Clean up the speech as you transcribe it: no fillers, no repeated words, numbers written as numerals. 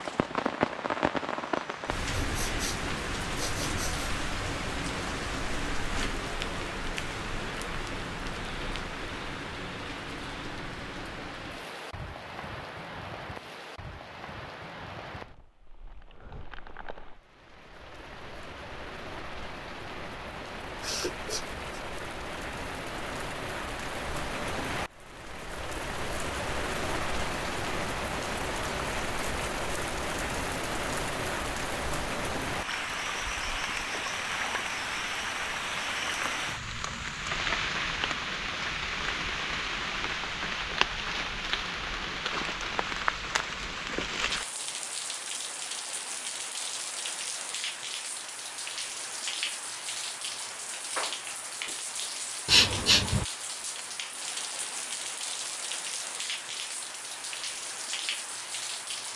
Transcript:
(no speech)